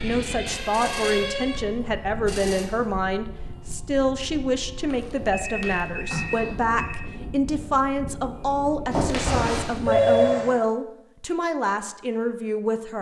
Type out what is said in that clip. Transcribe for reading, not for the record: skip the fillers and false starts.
No such thought or intention had ever been in her mind. Still, she wished to make the best of matters. Went back, in defiance of all exercise of my own will, to my last interview with her.